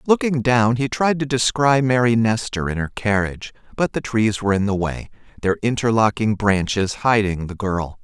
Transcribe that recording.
Looking down, he tried to descry Mary Nestor in her carriage, but the trees were in the way, their interlocking branches hiding the girl.